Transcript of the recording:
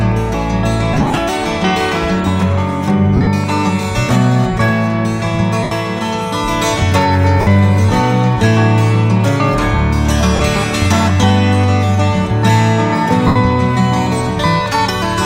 (no speech)